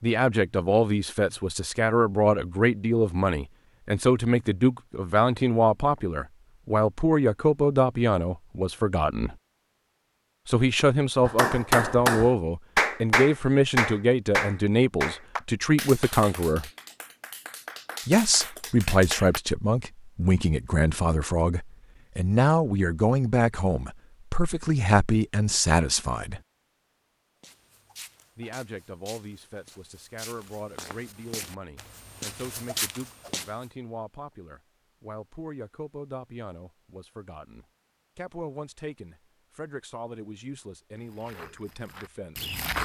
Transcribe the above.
The object of all these fêtes was to scatter abroad a great deal of money, and so to make the Duke of Valentinois popular, while poor Jacopo d'Appiano was forgotten. So he shut himself up in Castel Nuovo and gave permission to Gaeta and to Naples to treat with the conqueror. "Yes," replied Striped Chipmunk, winking at Grandfather Frog, "and now we are going back home, perfectly happy and satisfied." The object of all these fêtes was to scatter abroad a great deal of money, and so to make the Duke of Valentinois popular, while poor Jacopo d'Appiano was forgotten. Capua once taken, Frederick saw that it was useless any longer to attempt defense.